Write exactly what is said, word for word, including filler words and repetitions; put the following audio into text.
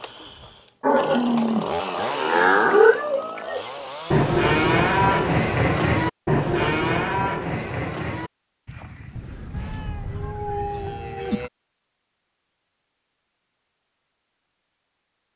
(no speech)